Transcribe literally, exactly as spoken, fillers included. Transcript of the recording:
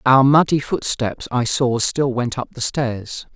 Our muddy footsteps, I saw, still went up the stairs.